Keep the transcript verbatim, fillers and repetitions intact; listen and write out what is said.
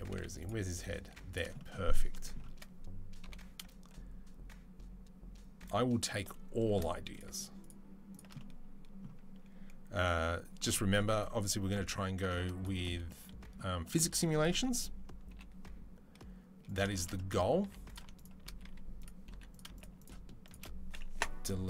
Where is he? Where's his head? There. Perfect. I will take all ideas. Uh, just remember, obviously, we're going to try and go with um, physics simulations. That is the goal. Delete.